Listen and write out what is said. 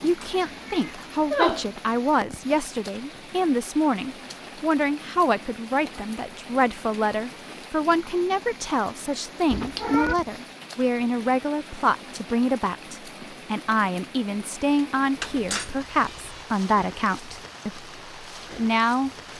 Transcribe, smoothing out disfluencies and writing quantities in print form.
You can't think how wretched I was yesterday and this morning, wondering how I could write them that dreadful letter, for one can never tell such things in a letter. We are in a regular plot to bring it about, and I am even staying on here, perhaps, on that account. Now,